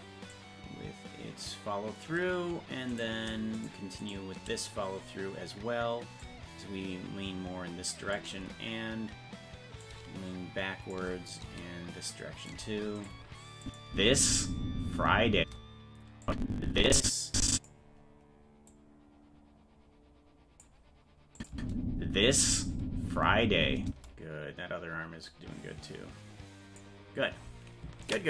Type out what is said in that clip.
with its follow through, and then continue with this follow through as well, as we lean more in this direction and lean backwards in this direction too. This Friday. This Friday. Good. That other arm is doing good too. Good. Good, good.